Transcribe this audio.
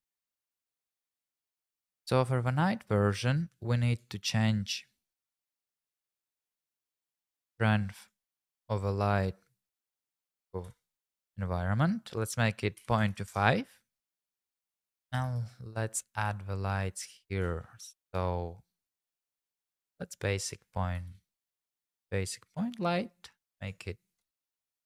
So for the night version, we need to change strength of a light environment. Let's make it 0.25. Now let's add the lights here. So let's basic point light, make it